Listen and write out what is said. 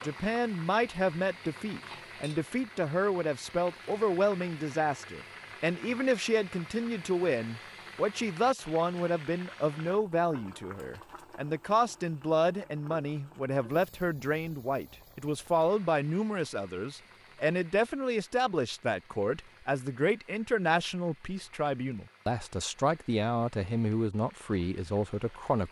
Japan might have met defeat, and defeat to her would have spelt overwhelming disaster. And even if she had continued to win, what she thus won would have been of no value to her, and the cost in blood and money would have left her drained white. It was followed by numerous others, and it definitely established that court as the great international peace tribunal. Last, to strike the hour to him who is not free is also to chronicle